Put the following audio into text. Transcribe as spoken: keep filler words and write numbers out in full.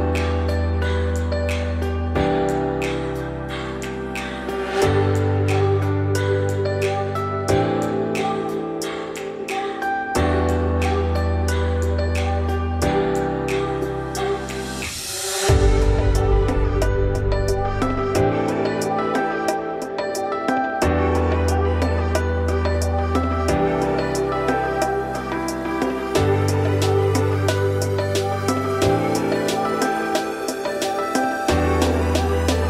(no speech)